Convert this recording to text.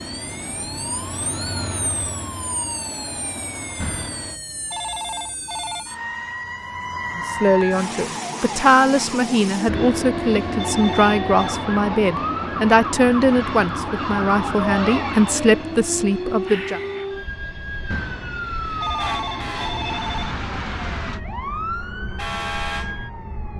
Slowly onto it. Vitalis Mahina had also collected some dry grass for my bed, and I turned in at once with my rifle handy and slept the sleep of the just.